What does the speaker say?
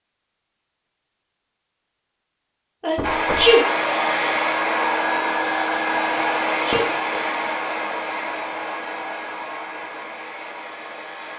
Achoo! Achoo!